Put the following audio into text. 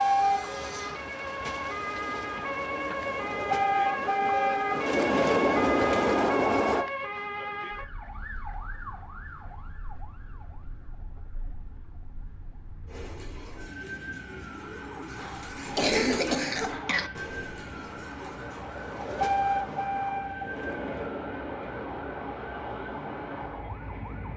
(no speech)